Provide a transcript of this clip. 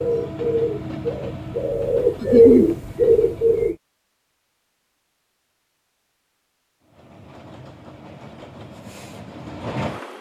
(no speech)